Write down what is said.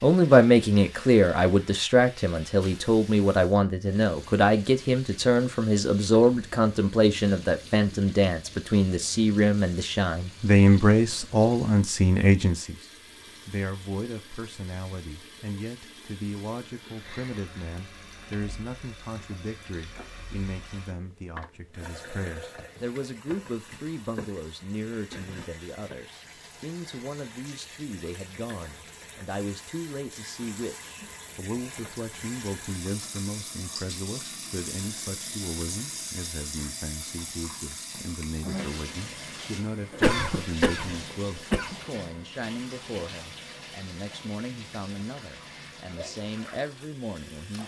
Only by making it clear I would distract him until he told me what I wanted to know could I get him to turn from his absorbed contemplation of that phantom dance between the sea rim and the shine. They embrace all unseen agencies. They are void of personality, and yet, to the illogical primitive man, there is nothing contradictory in making them the object of his prayers. There was a group of 3 bungalows nearer to me than the others. Into one of these 3 they had gone, and I was too late to see which. A little reflection will convince the most incredulous that any such dualism, as has been fancied to exist in the native religion, should not have failed of indigenous growth. Coin shining before him, and the next morning he found another, and the same every morning when he